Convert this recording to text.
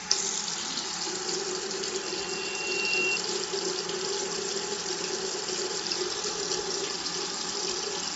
(no speech)